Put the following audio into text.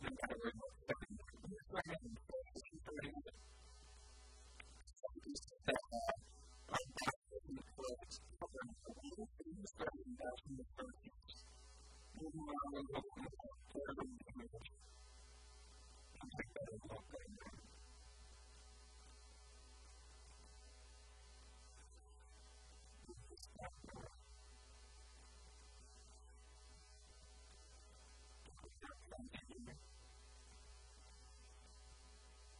(no speech)